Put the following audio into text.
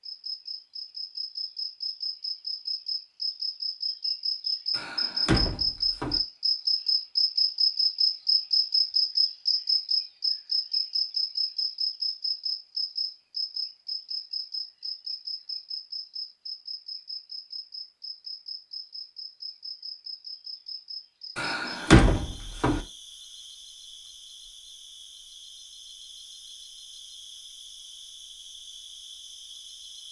(no speech)